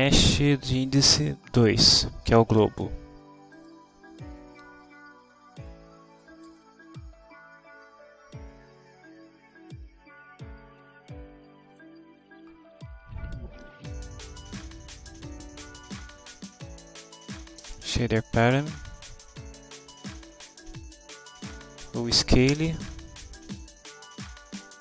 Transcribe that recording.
Hash de índice 2, que é o globo. Shader pattern, o scale,